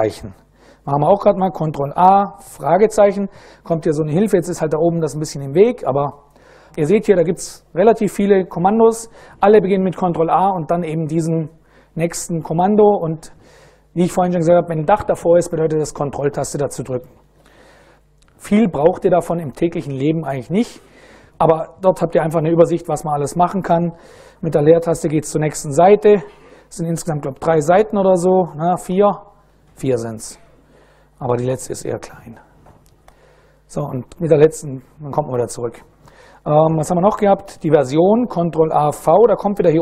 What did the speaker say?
Machen wir auch gerade mal, Ctrl-A, Fragezeichen, kommt hier so eine Hilfe, jetzt ist halt da oben das ein bisschen im Weg, aber ihr seht hier, da gibt es relativ viele Kommandos, alle beginnen mit Ctrl-A und dann eben diesem nächsten Kommando und wie ich vorhin schon gesagt habe, wenn ein Dach davor ist, bedeutet das Ctrl-Taste dazu drücken. Viel braucht ihr davon im täglichen Leben eigentlich nicht, aber dort habt ihr einfach eine Übersicht, was man alles machen kann. Mit der Leertaste geht es zur nächsten Seite, es sind insgesamt, glaube ich, 3 Seiten oder so, 4 sind es. Aber die letzte ist eher klein. So, und mit der letzten, dann kommt man wieder zurück. Was haben wir noch gehabt? Die Version, Ctrl-A-V, da kommt wieder hier